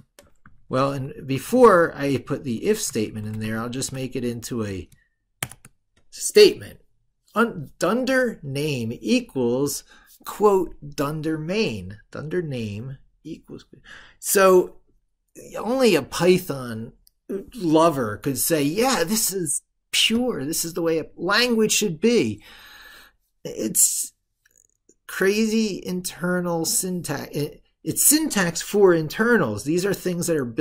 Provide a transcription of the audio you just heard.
Well, and before I put the if statement in there, I'll just make it into a statement. Dunder name equals, quote, Dunder main. Dunder name equals. So only a Python lover could say, yeah, this is pure. This is the way a language should be. It's crazy internal syntax. It's syntax for internals. These are things that are